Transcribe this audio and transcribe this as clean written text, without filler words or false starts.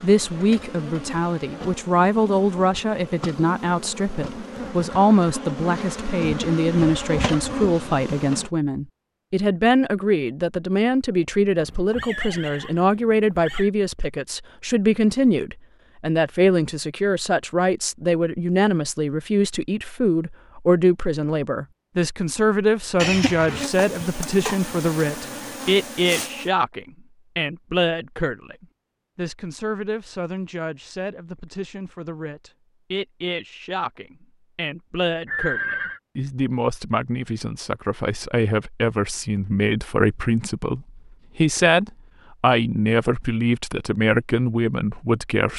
This week of brutality, which rivaled old Russia if it did not outstrip it, was almost the blackest page in the administration's cruel fight against women. It had been agreed that the demand to be treated as political prisoners inaugurated by previous pickets should be continued, and that failing to secure such rights, they would unanimously refuse to eat food or do prison labor. This conservative Southern judge said of the petition for the writ, "It is shocking and blood-curdling." This conservative Southern judge said of the petition for the writ, "It is shocking and blood-curdling." Is the most magnificent sacrifice I have ever seen made for a principle. He said, "I never believed that American women would care